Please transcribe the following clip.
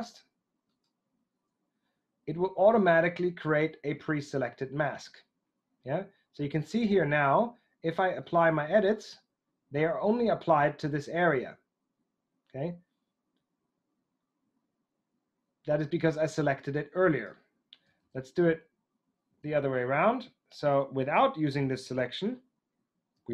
it will automatically create a pre-selected mask. Yeah, so you can see here now, if I apply my edits, they are only applied to this area. Okay, that is because I selected it earlier. Let's do it the other way around. So without using this selection,